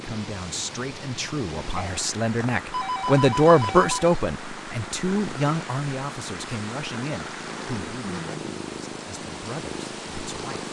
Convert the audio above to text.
come down straight and true upon her slender neck when the door burst open and 2 young army officers came rushing in, whom Ruby recognized as the brothers of his wife.